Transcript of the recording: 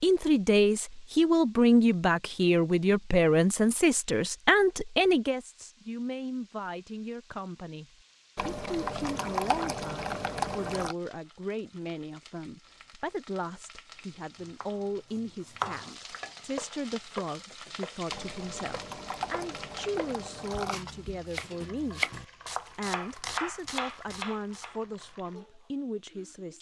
In 3 days, he will bring you back here with your parents and sisters and any guests you may invite in your company. It took him a long time, for there were a great many of them, but at last he had them all in his hand. Sister the Frog, he thought to himself, and she will store them together for me. And he set off at once for the swamp in which his sister